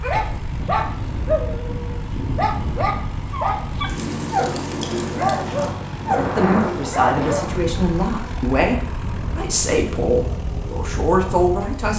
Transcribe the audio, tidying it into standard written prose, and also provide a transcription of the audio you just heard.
The murder side of the situation a lot, anyway. I say, Paul, you're sure it's all right? I